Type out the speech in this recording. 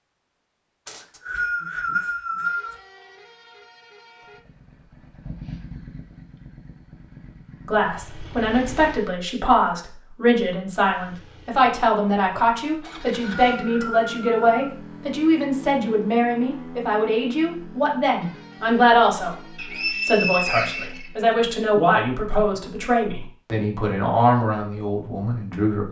Glass, when unexpectedly she paused, rigid and silent. "If I tell them that I caught you, that you begged me to let you get away, that you even said you would marry me, if I would aid you, what then?" "I'm glad also," said the voice harshly, "as I wish to know why you propose to betray me." Then he put an arm around the old woman and drew her